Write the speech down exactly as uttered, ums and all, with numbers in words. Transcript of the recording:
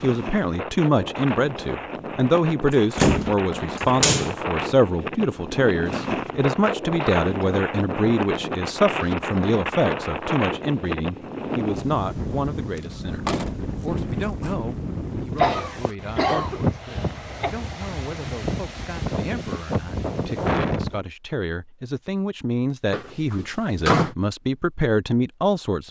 he was apparently too much inbred to, and though he produced, or was responsible for several beautiful terriers, it is much to be doubted whether in a breed which is suffering from the ill effects of too much inbreeding he was not one of the greatest sinners. Of course, we don't know, he rolled his worried eyes towards Phil, we don't know whether those folks got to the Emperor or not. Particularly the Scottish Terrier is a thing which means that he who tries it must be prepared to meet all sorts